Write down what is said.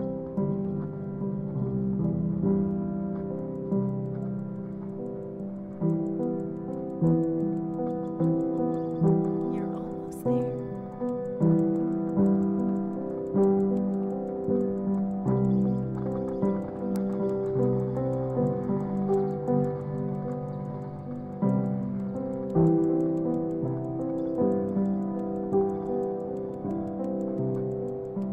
(no speech)